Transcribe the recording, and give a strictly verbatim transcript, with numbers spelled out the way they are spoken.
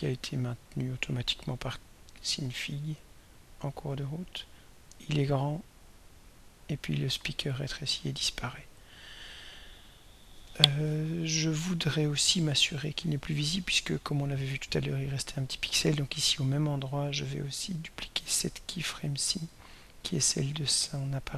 qui a été maintenu automatiquement par Synfig en cours de route. Il est grand et puis le speaker rétréci disparaît. Euh, je voudrais aussi m'assurer qu'il n'est plus visible puisque comme on l'avait vu tout à l'heure il restait un petit pixel, donc ici au même endroit je vais aussi dupliquer cette keyframe-ci qui est celle de son appareil.